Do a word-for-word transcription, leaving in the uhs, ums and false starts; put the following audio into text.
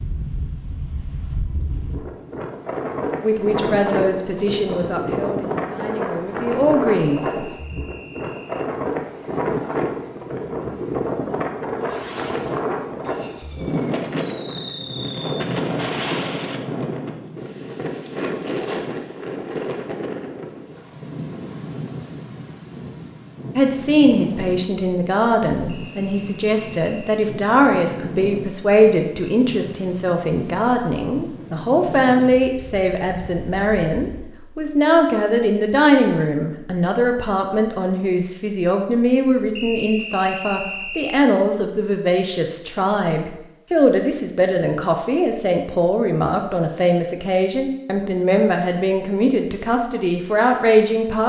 with which Bradlaugh's position was upheld in the dining room of the Orgreaves. Had seen his patient in the garden, and he suggested that if Darius could be persuaded to interest himself in gardening, the whole family, save absent Marion, was now gathered in the dining room, another apartment on whose physiognomy were written in cipher the annals of the vivacious tribe. "Hilda, this is better than coffee," as Saint Paul remarked on a famous occasion. Hampton member had been committed to custody for outraging